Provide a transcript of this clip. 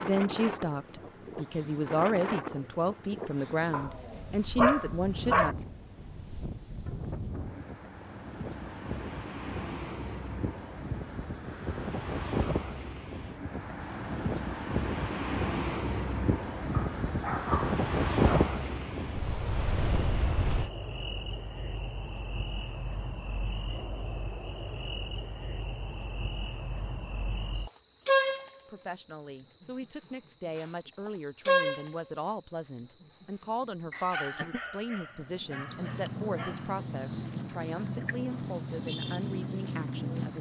Then she stopped, because he was already some 12 feet from the ground, and she knew that one should not. Professionally, so he took next day a much earlier train than was at all pleasant, and called on her father to explain his position and set forth his prospects, triumphantly impulsive and unreasoning action of his